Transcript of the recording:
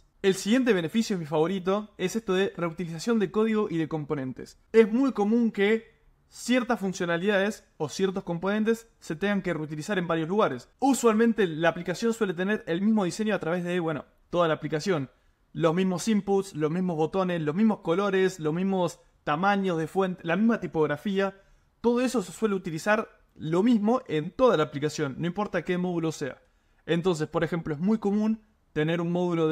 El siguiente beneficio es mi favorito, es esto de reutilización de código y de componentes. Es muy común que ciertas funcionalidades o ciertos componentes se tengan que reutilizar en varios lugares. Usualmente la aplicación suele tener el mismo diseño a través de, toda la aplicación. Los mismos inputs, los mismos botones, los mismos colores, los mismos tamaños de fuente, la misma tipografía. Todo eso se suele utilizar lo mismo en toda la aplicación, no importa qué módulo sea. Entonces, por ejemplo, es muy común tener un módulo